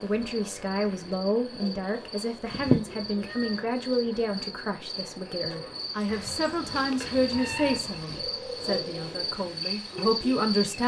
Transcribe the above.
The wintry sky was low and dark, as if the heavens had been coming gradually down to crush this wicked earth. "I have several times heard you say so," said the other coldly. "I hope you understand